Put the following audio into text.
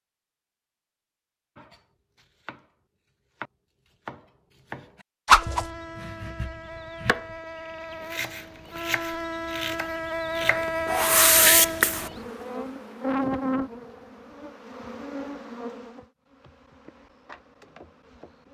(no speech)